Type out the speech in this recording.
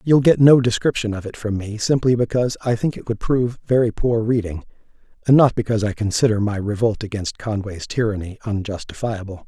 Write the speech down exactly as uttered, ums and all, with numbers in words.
You'll get no description of it from me simply because I think it would prove very poor reading, and not because I consider my revolt against Conway's tyranny unjustifiable.